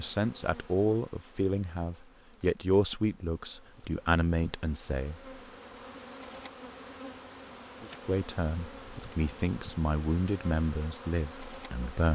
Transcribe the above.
sense at all of feeling have, yet your sweet looks do animate and say. Which way turn, methinks my wounded members live and burn.